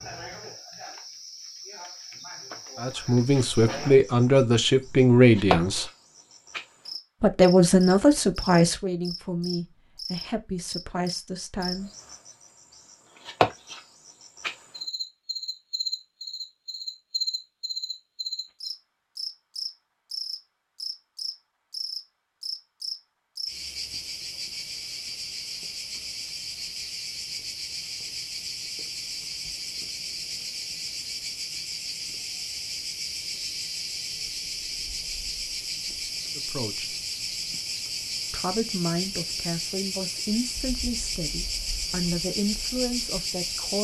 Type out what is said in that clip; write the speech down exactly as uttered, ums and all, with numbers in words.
Batch moving swiftly under the shifting radiance. But there was another surprise waiting for me. A happy surprise this time. Approach. Troubled mind of Catherine was instantly steady under the influence of that cold